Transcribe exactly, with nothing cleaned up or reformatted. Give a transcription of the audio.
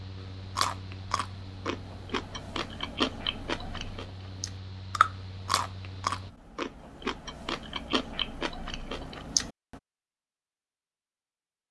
(no speech)